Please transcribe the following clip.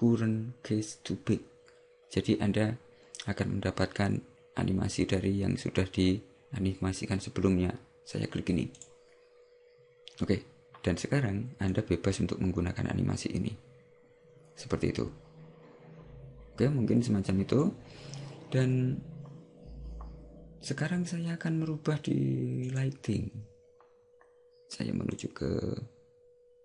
current case too big. Jadi Anda akan mendapatkan animasi dari yang sudah dianimasikan sebelumnya. Saya klik ini. Oke, dan sekarang Anda bebas untuk menggunakan animasi ini. Seperti itu. Oke, mungkin semacam itu. Dan sekarang saya akan merubah di lighting. Saya menuju ke